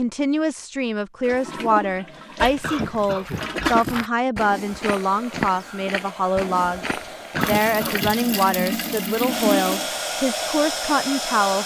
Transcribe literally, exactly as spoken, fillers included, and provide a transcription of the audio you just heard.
continuous stream of clearest water, icy cold, fell from high above into a long trough made of a hollow log. There, at the running water, stood little Hoyle, his coarse cotton towel